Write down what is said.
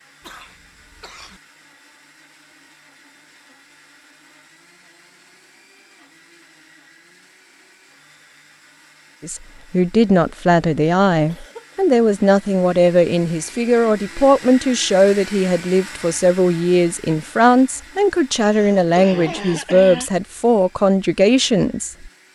Who did not flatter the eye, and there was nothing whatever in his figure or deportment to show that he had lived for several years in France and could chatter in a language whose verbs had 4 conjugations.